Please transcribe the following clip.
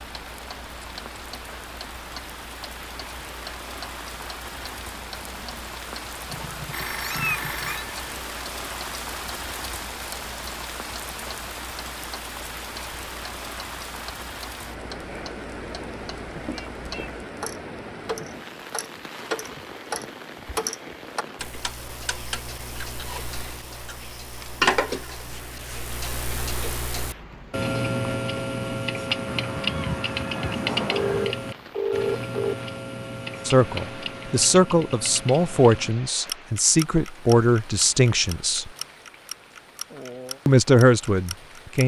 Circle, the circle of small fortunes and secret order distinctions. Mr. Hurstwood,